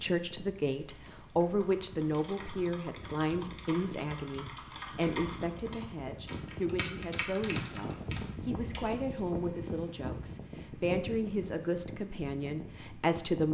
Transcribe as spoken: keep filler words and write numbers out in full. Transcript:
church to the gate, over which the noble peer had climbed in his agony, and inspected the hedge through which he had thrown himself, he was quite at home with his little jokes, bantering his august companion as to the